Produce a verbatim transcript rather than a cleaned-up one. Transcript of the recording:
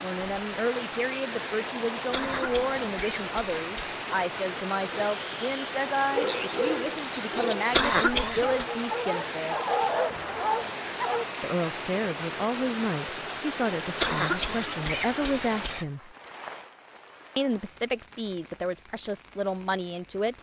When in an early period the virtue was its only reward in the wish of others, I says to myself, Jim, says I, if you wishes to become a magnate in this village, be sinister. The Earl stared with all his might. He thought it the strangest question that ever was asked him. In the Pacific Seas, but there was precious little money into it.